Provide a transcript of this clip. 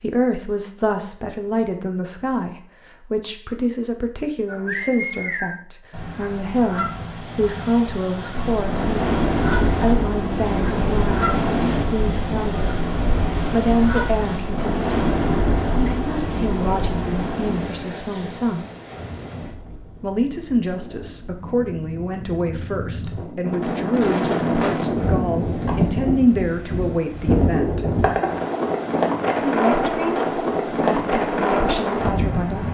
The earth was thus better lighted than the sky, which produces a particularly sinister effect on the hill, whose contour was poor and uneven, its outline vague and narrow against the green horizon. Madame de R. continued: "You cannot obtain lodging from an inn for so small a sum." Mellitus and Justus accordingly went away first, and withdrew into the parts of Gaul, intending there to await the event. "Have you rest cream?" asked Tephany, pushing aside her bundle.